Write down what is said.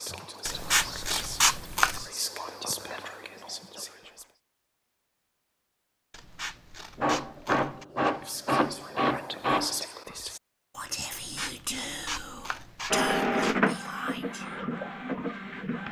Whatever you do, don't look behind you.